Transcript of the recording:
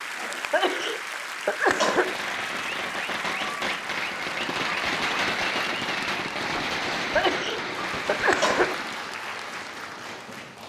(no speech)